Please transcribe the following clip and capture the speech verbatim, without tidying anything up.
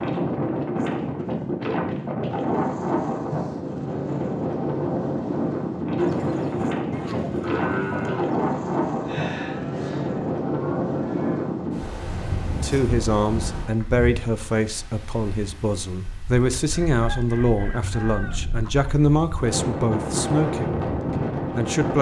To his arms and buried her face upon his bosom. They were sitting out on the lawn after lunch, and Jack and the Marquis were both smoking, and should